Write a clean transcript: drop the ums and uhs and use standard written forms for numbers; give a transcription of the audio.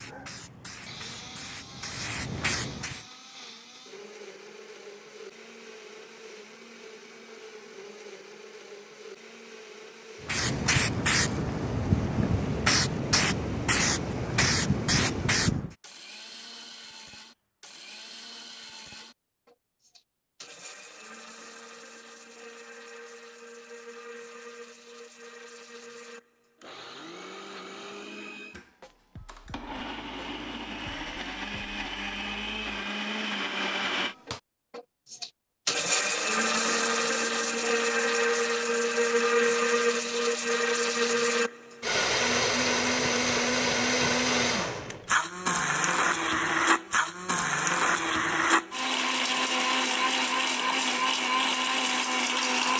(no speech)